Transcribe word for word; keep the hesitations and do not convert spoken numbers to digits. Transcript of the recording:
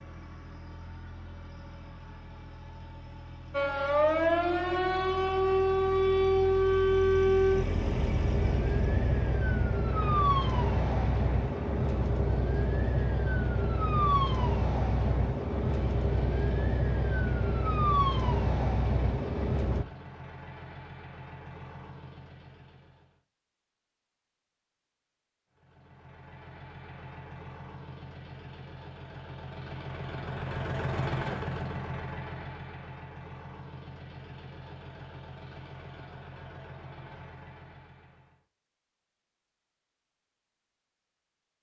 (no speech)